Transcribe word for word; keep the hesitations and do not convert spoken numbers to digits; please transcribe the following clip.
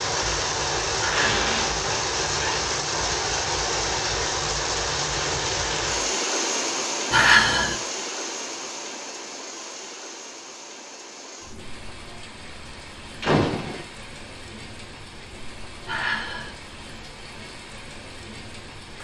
(no speech)